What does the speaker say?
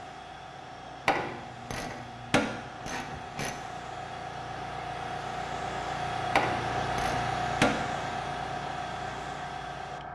(no speech)